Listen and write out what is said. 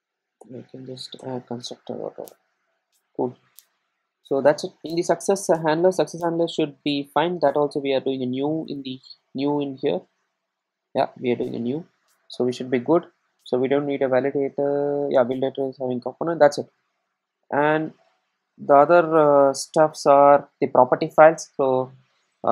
we can just add constructor auto. Cool. So that's it. In the success handler should be fine. That also we are doing a new in here. Yeah, we are doing a new, so we should be good. So we don't need a validator. Yeah, validator is having component. That's it. And the other stuffs are the property files. So